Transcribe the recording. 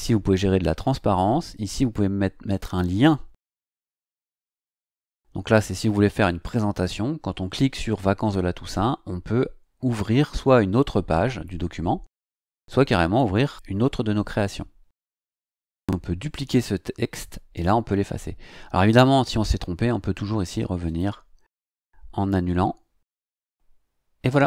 Ici, vous pouvez gérer de la transparence. Ici, vous pouvez mettre un lien. Donc là, c'est si vous voulez faire une présentation. Quand on clique sur Vacances de la Toussaint, on peut ouvrir soit une autre page du document, soit carrément ouvrir une autre de nos créations. On peut dupliquer ce texte et là, on peut l'effacer. Alors évidemment, si on s'est trompé, on peut toujours ici revenir en annulant. Et voilà.